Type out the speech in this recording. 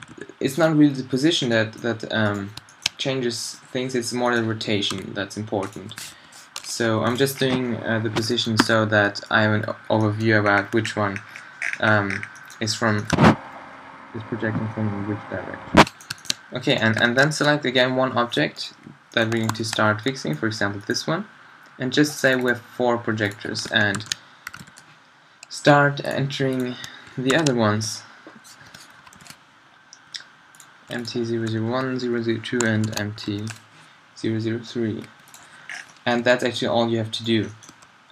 it's not really the position that changes things, it's more the rotation that's important. So I'm just doing the position so that I have an overview about which one is projecting from which direction. Okay, and then select again one object that we need to start fixing, for example this one, and just say we have 4 projectors, and start entering the other ones, MT001, 002 and MT003, and that's actually all you have to do.